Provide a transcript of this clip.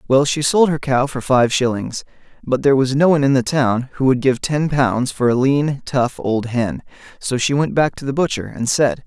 Well, she sold her cow for 5 shillings, but there was no one in the town who would give £10 for a lean, tough old hen, so she went back to the butcher and said,